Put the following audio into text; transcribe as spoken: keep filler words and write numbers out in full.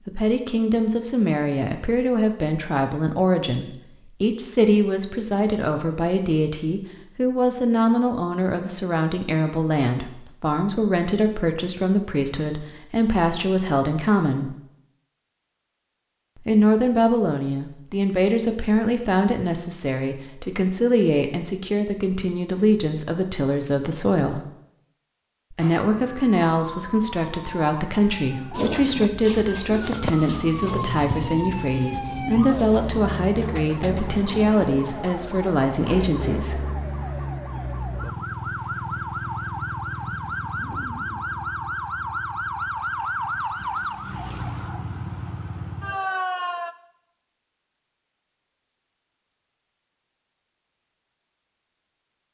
The petty kingdoms of Sumeria appear to have been tribal in origin. Each city was presided over by a deity who was the nominal owner of the surrounding arable land. Farms were rented or purchased from the priesthood, and pasture was held in common. In northern Babylonia, the invaders apparently found it necessary to conciliate and secure the continued allegiance of the tillers of the soil. A network of canals was constructed throughout the country, which restricted the destructive tendencies of the Tigris and Euphrates and developed to a high degree their potentialities as fertilizing agencies.